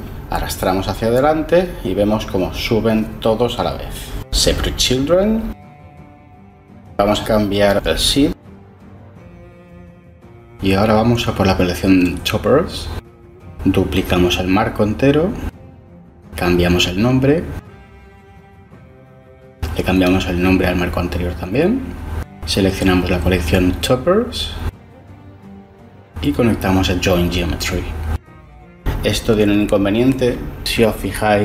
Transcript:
Arrastramos hacia adelante y vemos cómo suben todos a la vez. Separate Children. Vamos a cambiar el seed. Y ahora vamos a por la colección Choppers. Duplicamos el marco entero. Cambiamos el nombre. Le cambiamos el nombre al marco anterior también. Seleccionamos la colección Choppers. Y conectamos el Join Geometry. Esto tiene un inconveniente. Si os fijáis,